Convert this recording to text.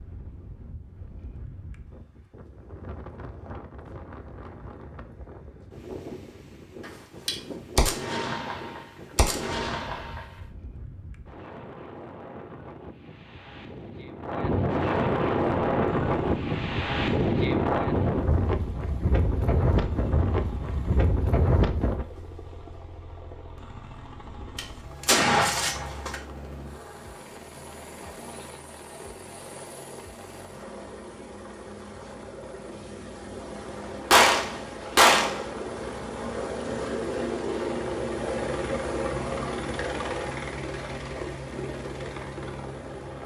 (no speech)